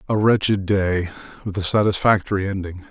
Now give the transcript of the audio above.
A wretched day with a satisfactory ending.